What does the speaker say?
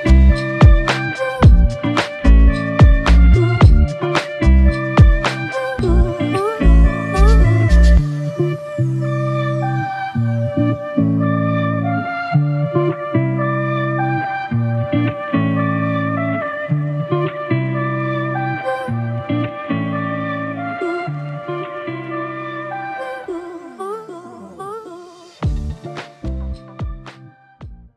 (no speech)